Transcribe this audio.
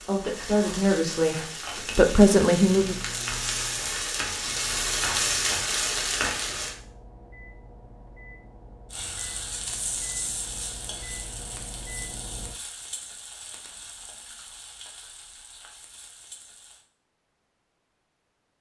Elphick started nervously, but presently he moved.